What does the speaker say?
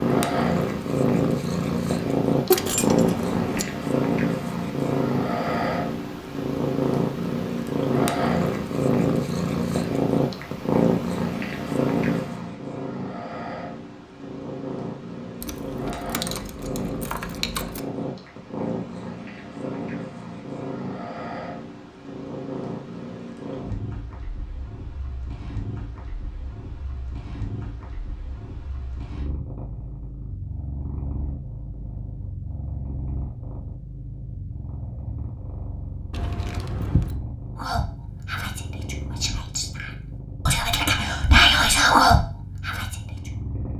(no speech)